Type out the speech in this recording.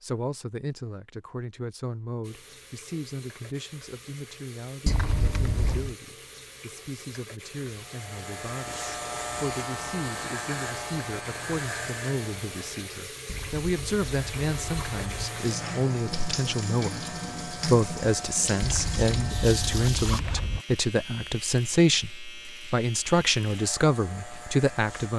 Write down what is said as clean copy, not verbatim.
so also the intellect, according to its own mode, receives under conditions of immateriality and immobility the species of material and noble bodies. For the received is in the receiver according to the mode of the receiver. Now we observe that man sometimes is only a potential knower, both as to sense and as to intellect, and to the act of sensation, by instruction or discovery, to the act of